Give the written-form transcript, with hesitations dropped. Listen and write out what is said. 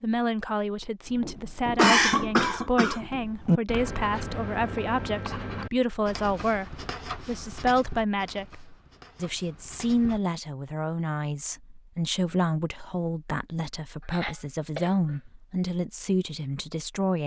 the melancholy which had seemed to the sad eyes of the anxious boy to hang, for days past, over every object, beautiful as all were, was dispelled by magic. As if she had seen the letter with her own eyes, and Chauvelin would hold that letter for purposes of his own, until it suited him to destroy it.